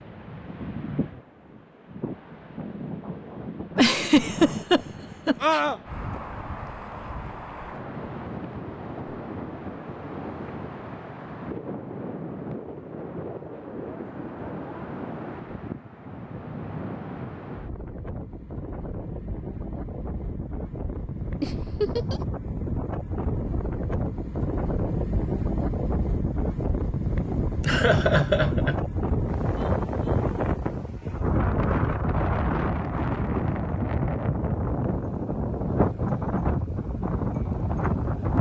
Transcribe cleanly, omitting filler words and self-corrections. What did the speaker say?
(no speech)